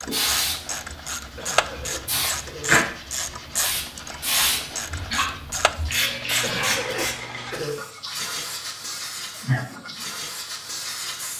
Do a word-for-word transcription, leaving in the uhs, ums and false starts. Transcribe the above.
(no speech)